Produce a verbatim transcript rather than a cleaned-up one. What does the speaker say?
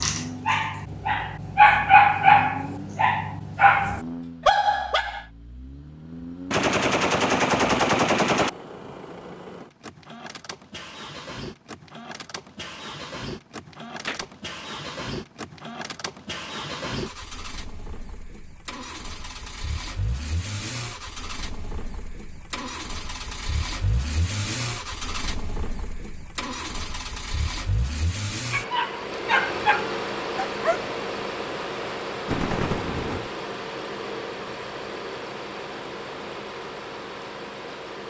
(no speech)